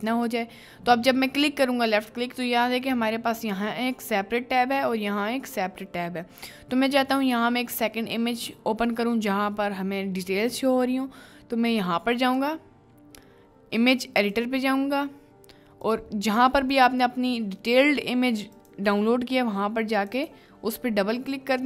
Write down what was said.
ना हो जाए। तो अब जब मैं क्लिक करूँगा लेफ़्ट क्लिक, तो याद है कि हमारे पास यहाँ एक सेपरेट टैब है और यहाँ एक सेपरेट टैब है। तो मैं चाहता हूँ यहाँ मैं एक सेकंड इमेज ओपन करूँ जहाँ पर हमें डिटेल्स शो हो रही हूँ। तो मैं यहाँ पर जाऊँगा, इमेज एडिटर पे जाऊँगा और जहाँ पर भी आपने अपनी डिटेल्ड इमेज डाउनलोड किया वहाँ पर जाके उस पर डबल क्लिक कर